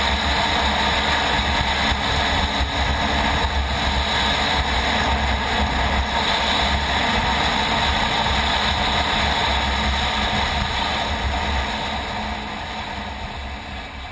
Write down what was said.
(no speech)